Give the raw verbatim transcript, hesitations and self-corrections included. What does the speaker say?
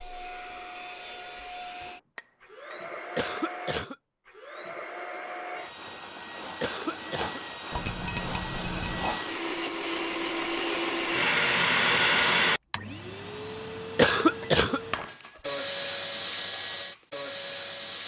(no speech)